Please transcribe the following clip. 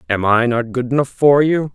Am I not good enough for you?